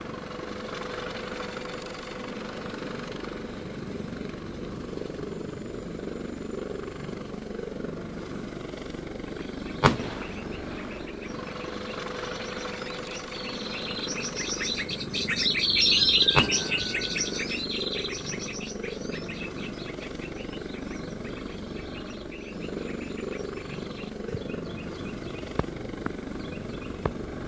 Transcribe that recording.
(no speech)